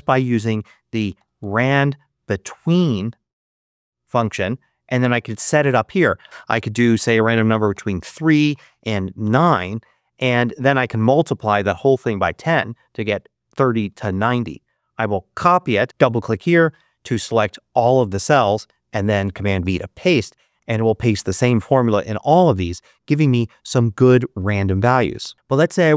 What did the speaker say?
by using the rand between function, and then I could set it up here. I could do, say, a random number between 3 and 9, and then I can multiply the whole thing by 10 to get 30 to 90. I will copy it, double click here to select all of the cells, and then Command V to paste, and it will paste the same formula in all of these, giving me some good random values. But let's say